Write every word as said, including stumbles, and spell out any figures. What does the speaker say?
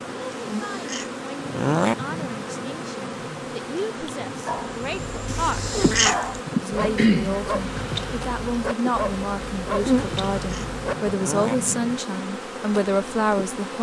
That one could not remark in a beautiful garden, where there was always sunshine, and where there were flowers that